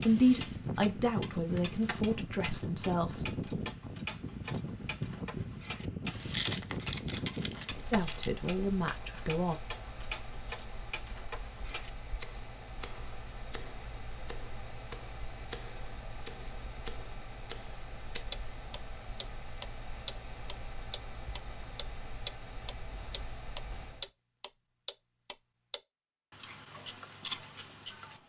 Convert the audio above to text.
Indeed, I doubt whether they can afford to dress themselves. Doubted whether the match would go on.